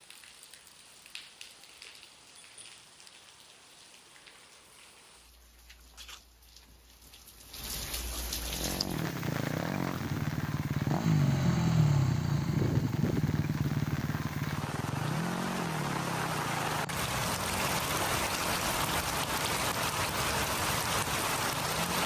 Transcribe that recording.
(no speech)